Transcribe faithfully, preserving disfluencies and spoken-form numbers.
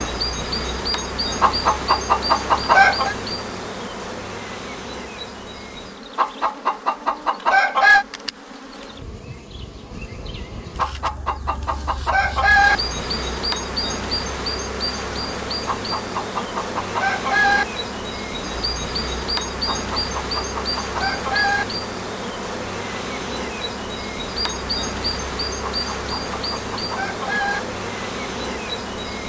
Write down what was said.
(no speech)